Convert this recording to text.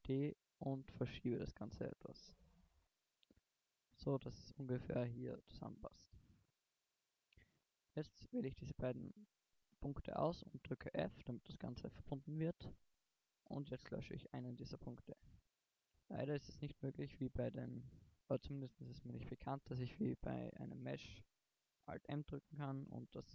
D und verschiebe das Ganze etwas. So, dass es ungefähr hier zusammenpasst. Jetzt wähle ich diese beiden Punkte aus und drücke F, damit das Ganze verbunden wird. Und jetzt lösche ich einen dieser Punkte. Leider ist es nicht möglich, wie bei den, oder zumindest ist es mir nicht bekannt, dass ich wie bei einem Mesh Alt M drücken kann und das